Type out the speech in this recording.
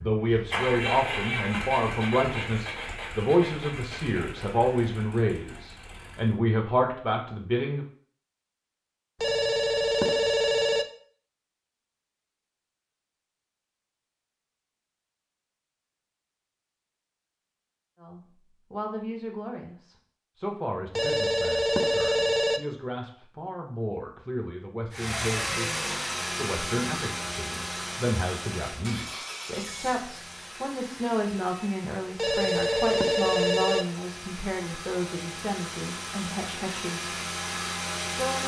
Though we have strayed often and far from righteousness, the voices of the seers have always been raised, and we have harked back to the bidding of... While the views are glorious. So far as businessman is concerned, he has grasped far more clearly the Western ethics than has the Japanese. Except when the snow is melting in early spring are quite small in volume as compared with those of Yosemite and Hetch Hetchy.